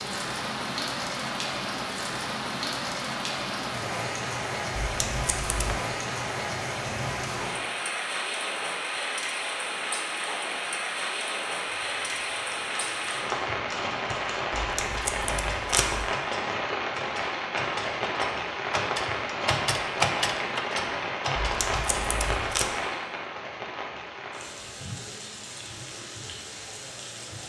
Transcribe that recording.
(no speech)